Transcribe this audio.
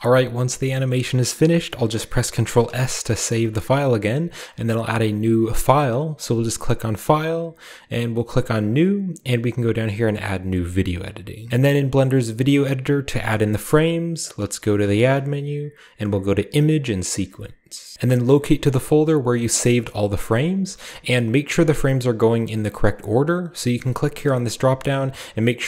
Alright, once the animation is finished, I'll just press Ctrl S to save the file again, and then I'll add a new file. So we'll just click on File, and we'll click on New, and we can go down here and add new video editing. And then in Blender's video editor, to add in the frames, let's go to the Add menu, and we'll go to Image and Sequence. And then locate to the folder where you saved all the frames, and make sure the frames are going in the correct order. So you can click here on this drop down and make sure